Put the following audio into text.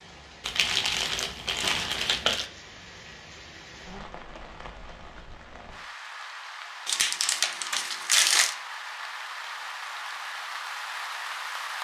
(no speech)